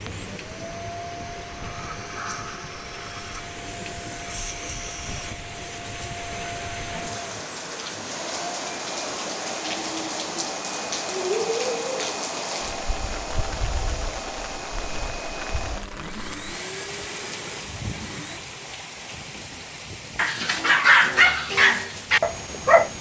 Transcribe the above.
(no speech)